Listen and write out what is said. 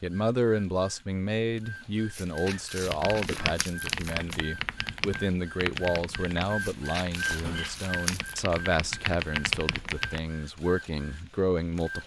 Yet mother and blossoming maid, youth and oldster, all the pageants of humanity within the great walls were now but lines within the stone. Saw vast caverns filled with the things, working, growing, multiplying.